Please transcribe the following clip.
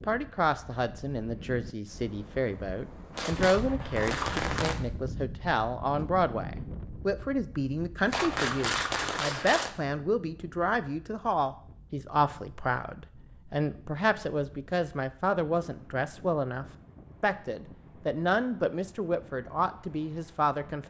The party crossed the Hudson in the Jersey City ferryboat and drove in a carriage to the St. Nicholas Hotel on Broadway. "Whitford is beating the country for you. My best plan will be to drive you to the hall." He's awfully proud. And perhaps it was because my father wasn't dressed well enough, expected that none but Mr. Whitford ought to be his father confessor.